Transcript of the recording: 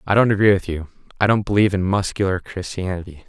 I don't agree with you. I don't believe in muscular Christianity.